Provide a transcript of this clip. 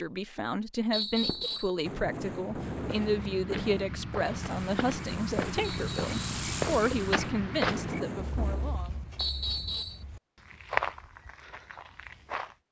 later be found to have been equally practical in the view that he had expressed on the hustings at Tankerville, for he was convinced that before long